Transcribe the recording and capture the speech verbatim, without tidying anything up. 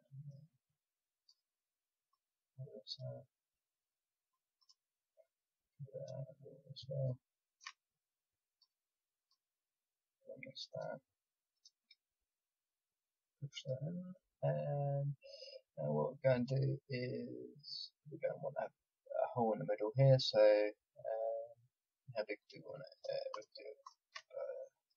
staan. Push that in, and now what we're going to do is we're going to want to have a hole in the middle here. So um, how big do we want it? Uh, we'll do uh,